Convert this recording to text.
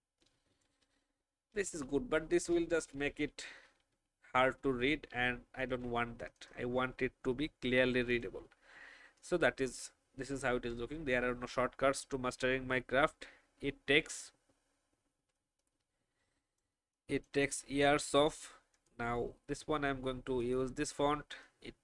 This is good, but this will just make it hard to read, and I don't want that. I want it to be clearly readable. So this is how it is looking. There are no shortcuts to mastering my craft. It takes years of. Now this one I'm going to use this font. It